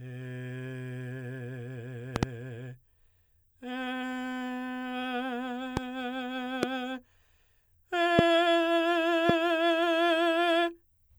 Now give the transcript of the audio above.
(no speech)